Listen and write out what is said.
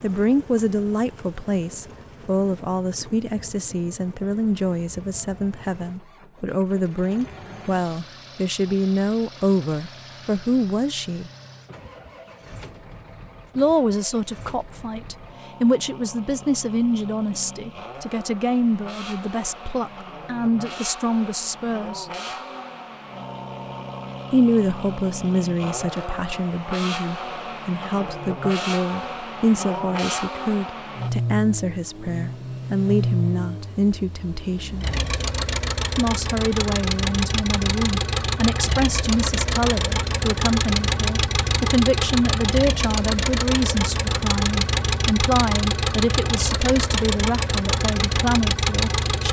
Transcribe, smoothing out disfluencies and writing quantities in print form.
The brink was a delightful place, full of all the sweet ecstasies and thrilling joys of a seventh heaven. But over the brink, well, there should be no over, for who was she? Law was a sort of cockfight, in which it was the business of injured honesty to get a game bird with the best pluck and the strongest spurs. He knew the hopeless misery such a passion would bring him, and helped the good Lord, insofar as he could, to answer his prayer, and lead him not into temptation. Moss hurried away into another room, and expressed to Mrs. Tulliver, who accompanied her, the conviction that the dear child had good reasons for crying, implying that if it was supposed to be the rattle that baby clamoured for, she